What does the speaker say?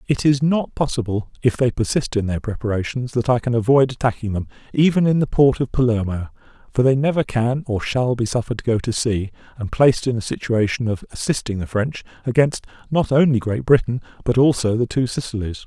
It is not possible, if they persist in their preparations, that I can avoid attacking them, even in the port of Palermo, for they never can or shall be suffered to go to sea, and placed in a situation of assisting the French against not only Great Britain, but also the two Sicilies.